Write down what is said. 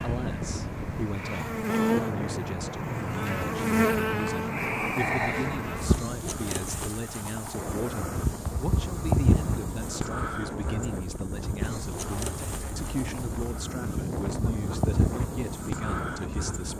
Alas, he went on, a new suggestion if the beginning of strife be as the letting out of water, what shall be the end of that strife whose beginning is the letting out of blood? The execution of Lord Strafford was news that had not yet begun to hiss the